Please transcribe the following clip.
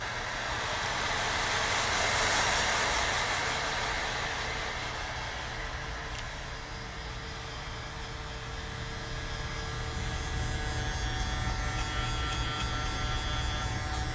(no speech)